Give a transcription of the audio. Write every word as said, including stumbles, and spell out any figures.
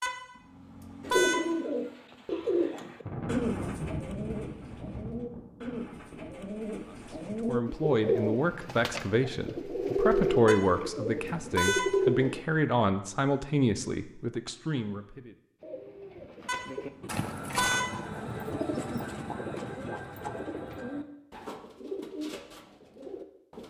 Were employed in the work of excavation. The preparatory works of the casting had been carried on simultaneously with extreme rapidity.